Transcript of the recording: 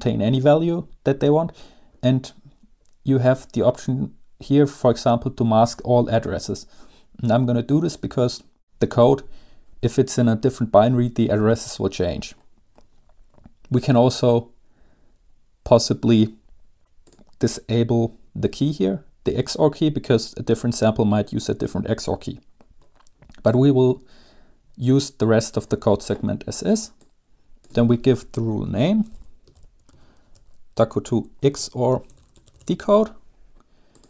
obtain any value that they want. And you have the option here, for example, to mask all addresses. And I'm going to do this because the code, if it's in a different binary, the addresses will change. We can also possibly disable the key here, the XOR key, because a different sample might use a different XOR key. But we will use the rest of the code segment as is. Then we give the rule name, DACO2 XOR decode.